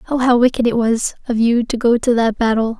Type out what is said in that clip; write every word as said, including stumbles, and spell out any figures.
Oh, how wicked it was of you to go to that battle.